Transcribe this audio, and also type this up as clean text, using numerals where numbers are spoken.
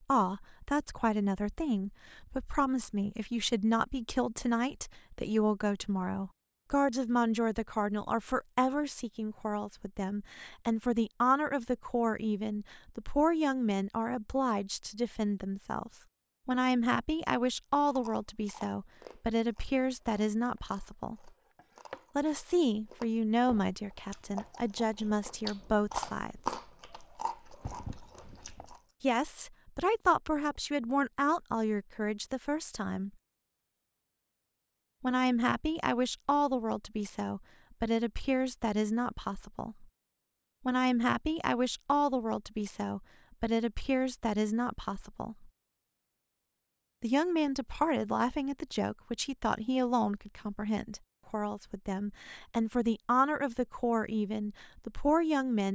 "Ah, that's quite another thing. But promise me, if you should not be killed tonight, that you will go tomorrow. Guards of Monsieur the Cardinal are forever seeking quarrels with them, and for the honor of the corps even, the poor young men are obliged to defend themselves. When I am happy, I wish all the world to be so, but it appears that is not possible. Let us see, for you know, my dear Captain, a judge must hear both sides." "Yes, but I thought perhaps you had worn out all your courage the first time." "When I am happy, I wish all the world to be so, but it appears that is not possible. When I am happy, I wish all the world to be so, but it appears that is not possible." The young man departed, laughing at the joke, which he thought he alone could comprehend. Quarrels with them, and for the honor of the corps even, the poor young men